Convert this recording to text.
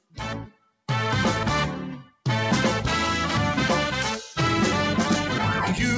(no speech)